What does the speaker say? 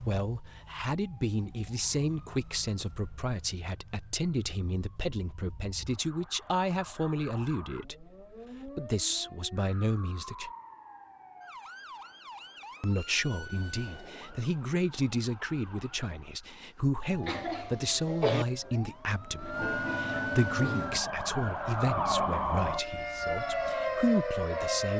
Well, had it been if the same quick sense of propriety had attended him in the peddling propensity to which I have formerly alluded. But this was by no means the case. I'm not sure, indeed, that he greatly disagreed with the Chinese, who held that the soul lies in the abdomen. The Greeks, at all events, were right, he thought, who employed the same